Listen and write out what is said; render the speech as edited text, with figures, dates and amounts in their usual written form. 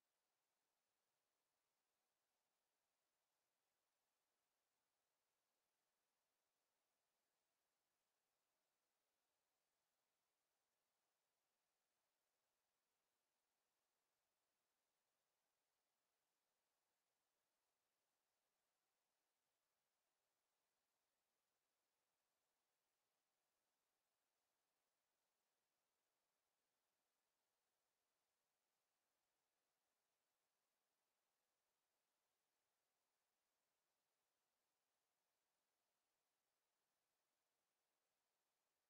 (no speech)